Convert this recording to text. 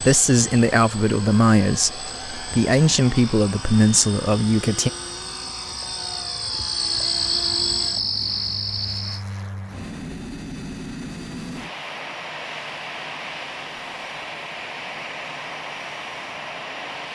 This is in the alphabet of the Mayas, the ancient people of the peninsula of Yucatan.